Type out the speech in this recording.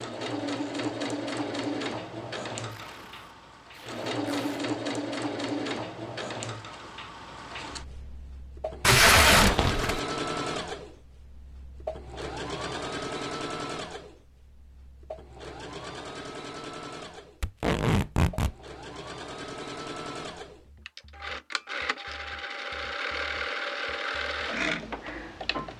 (no speech)